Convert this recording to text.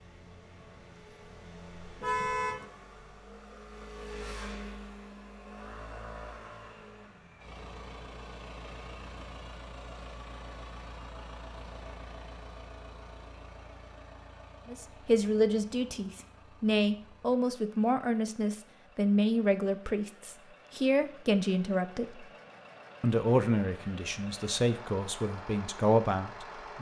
His religious duties, nay, almost with more earnestness than many regular priests. Here Genji interrupted. Under ordinary conditions, the safe course would have been to go about